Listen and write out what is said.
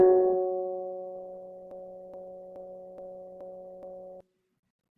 (no speech)